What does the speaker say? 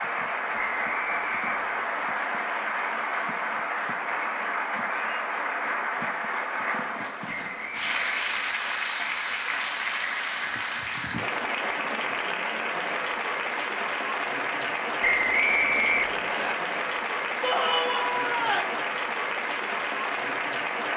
(no speech)